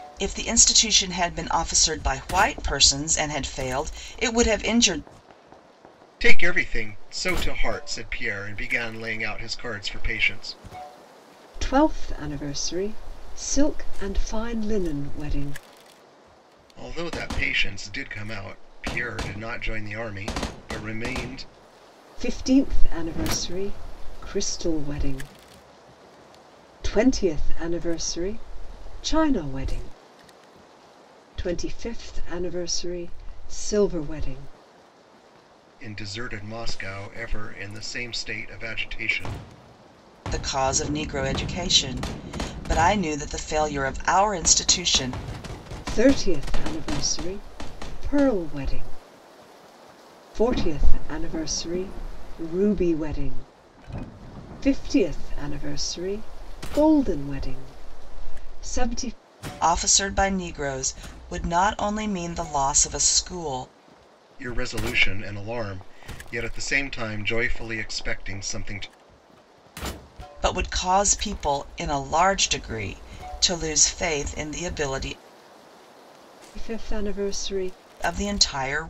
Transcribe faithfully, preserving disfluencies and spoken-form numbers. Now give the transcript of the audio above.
If the institution had been officered by white persons and had failed, it would have injured... "Take everything so to heart," said Pierre, and began laying out his cards for patience. Twelfth anniversary, silk and fine linen wedding. Although that patience did come out, Pierre did not join the army, but remained... Fifteenth anniversary, crystal wedding. Twentieth anniversary, china wedding. Twenty-fifth anniversary, silver wedding. In deserted Moscow, ever in the same state of agitation. The cause of Negro education, but I knew that the failure of our institution... Thirtieth anniversary, pearl wedding. Fortieth anniversary, ruby wedding. Fiftieth anniversary, golden wedding. Seventy... Officered by Negroes would not only mean the loss of a school... Irresolution and alarm, yet at the same time joyfully expecting something to... but would cause people, in a large degree, to lose faith in the ability... Fifth anniversary... of the entire